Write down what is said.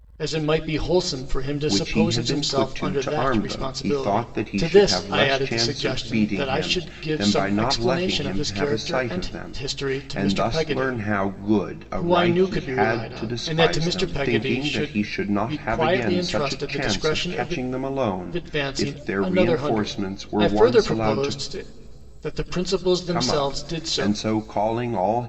as it might be wholesome for him to suppose himself under that responsibility. To this I added the suggestion that I should give some explanation of his character and history to Mr. Peggotty, who I knew could be relied on, and that to Mr. Peggotty should be quietly entrusted the discretion of advancing another 100. I further proposed that the principals themselves did so. And so calling all